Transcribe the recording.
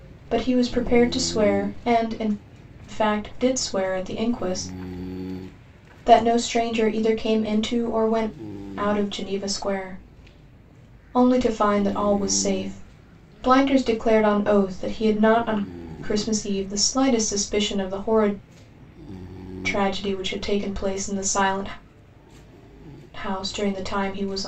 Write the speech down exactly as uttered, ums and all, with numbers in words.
But he was prepared to swear, and in fact did swear at the inquest, that no stranger either came into or went out of Geneva Square, only to find that all was safe. Blinders declared on oath that he had not on Christmas Eve the slightest suspicion of the horrid tragedy which had taken place in the silent house during the time he was